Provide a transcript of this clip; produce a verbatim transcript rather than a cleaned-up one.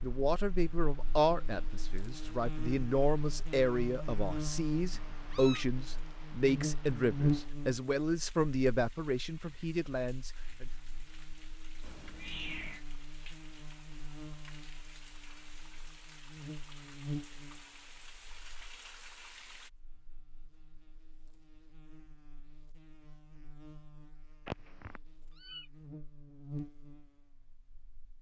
The water vapor of our atmosphere is derived from the enormous area of our seas, oceans, lakes and rivers, as well as from the evaporation from heated lands and